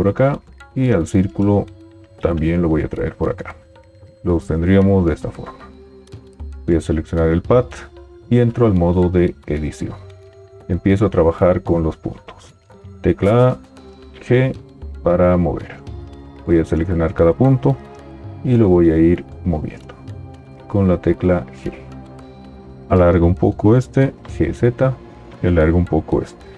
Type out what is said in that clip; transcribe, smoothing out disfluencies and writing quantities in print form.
por acá y al círculo también lo voy a traer por acá. Los tendríamos de esta forma. Voy a seleccionar el path y entro al modo de edición. Empiezo a trabajar con los puntos. Tecla A, G para mover. Voy a seleccionar cada punto y lo voy a ir moviendo con la tecla G. Alargo un poco este, GZ, y alargo un poco este.